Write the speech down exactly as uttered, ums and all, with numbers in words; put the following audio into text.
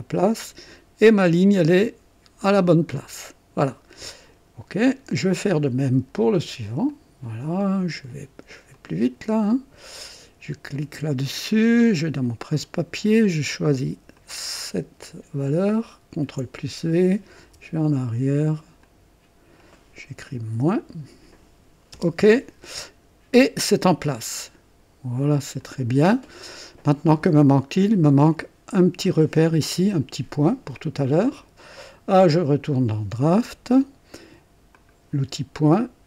place et ma ligne elle est à la bonne place. Voilà. Ok, je vais faire de même pour le suivant. Voilà, je vais, je vais plus vite là. Hein. Je clique là-dessus, je vais dans mon presse-papier, je choisis cette valeur, contrôle plus V, je vais en arrière, j'écris moins. Ok, et c'est en place. Voilà, c'est très bien. Maintenant, que me manque-t-il? Il me manque un petit repère ici, un petit point pour tout à l'heure. Ah, je retourne dans Draft, l'outil point,